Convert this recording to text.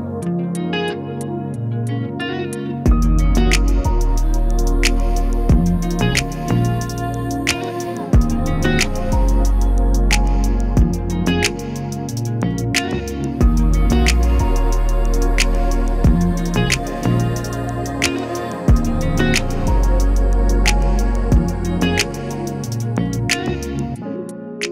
(no speech)